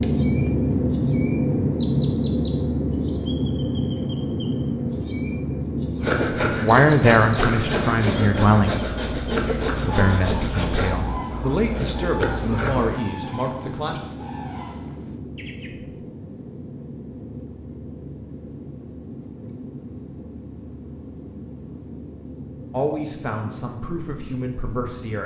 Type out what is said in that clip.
Why are there unpunished crimes in your dwelling? The Baroness became pale. The late disturbance in the Far East marked the clash. Always found some proof of human perversity or